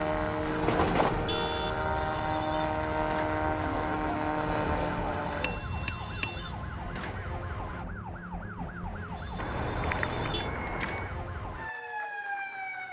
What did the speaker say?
(no speech)